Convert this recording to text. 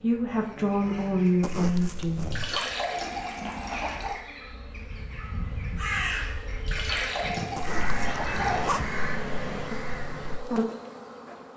You have drawn all your origins.